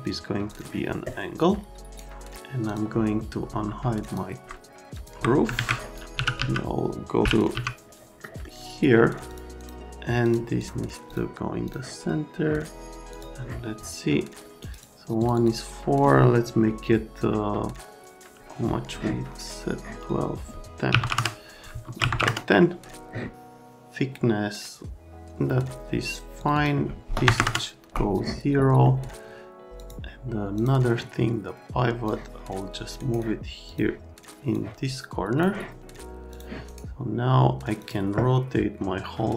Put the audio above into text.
is going to be an angle, and I'm going to unhide my roof. And I'll go to here, and this needs to go in the center. And let's see. So 1 is 4. Let's make it how much we set? 12, 10. 10. Thickness, that is fine. This should go 0. And another thing, the pivot, I'll just move it here in this corner. So now I can rotate my whole